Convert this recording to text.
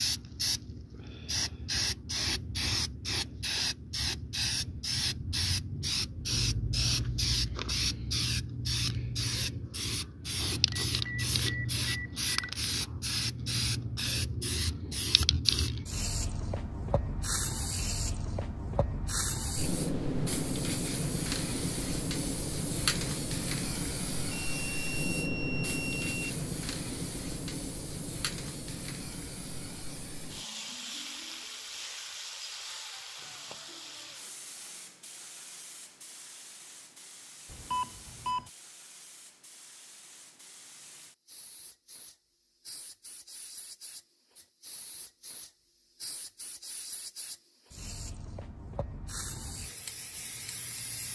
(no speech)